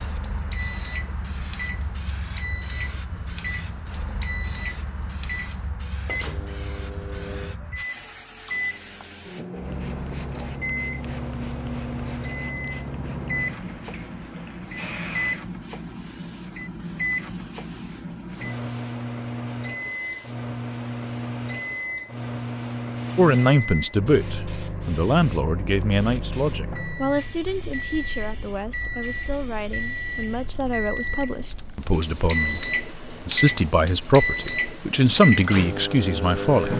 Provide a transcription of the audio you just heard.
4 and 9pence to boot, and the landlord gave me a night's lodging. While a student and teacher at the West, I was still writing, when much that I wrote was published. Imposed upon me, insisted by his property, which in some degree excuses my folly.